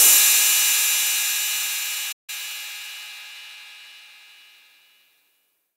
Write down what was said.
(no speech)